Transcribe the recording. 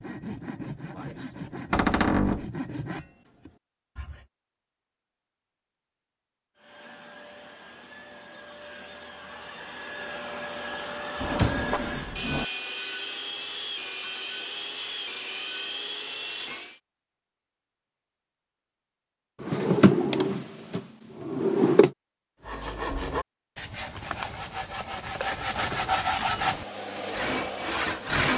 Lives.